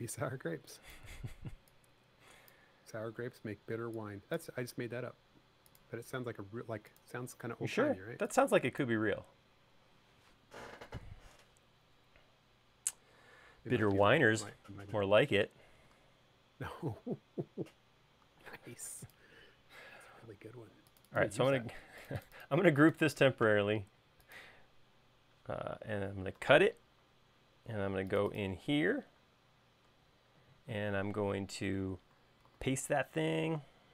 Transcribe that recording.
sour grapes. Sour grapes make bitter wine. I just made that up, but it sounds like sounds kind of old-timey, right? That sounds like it could be real. Bitter winers, more like it. No. Nice. That's a really good one. All right, so I'm gonna group this temporarily, and I'm gonna cut it, and I'm gonna go in here, and I'm going to paste that thing